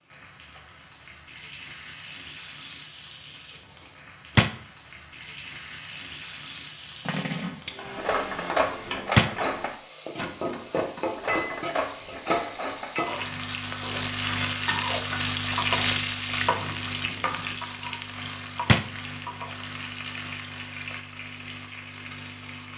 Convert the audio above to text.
(no speech)